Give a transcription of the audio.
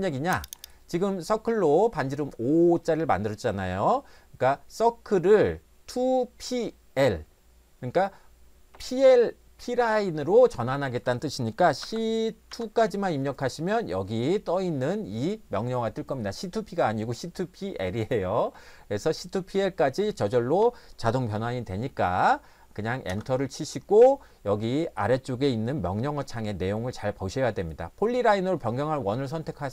얘기냐? 지금 서클로 반지름 5자를 만들었잖아요. 그러니까 서클을 2PL, 그러니까 P라인으로 전환하겠다는 뜻이니까 C2까지만 입력하시면 여기 떠있는 이 명령어가 뜰 겁니다. C2P가 아니고 C2PL이에요. 그래서 C2PL까지 저절로 자동 변환이 되니까 그냥 엔터를 치시고 여기 아래쪽에 있는 명령어 창의 내용을 잘 보셔야 됩니다. 폴리라인으로 변경할 원을 선택하세요.